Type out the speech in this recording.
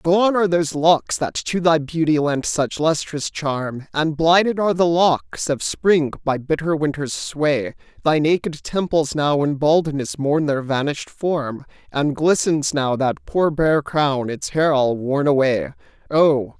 Gone are those locks that to thy beauty lent such lustrous charm, and blighted are the locks of spring by bitter winter's sway. Thy naked temples now in baldness mourn their vanished form, and glistens now that poor bare crown, its hair all worn away. Oh,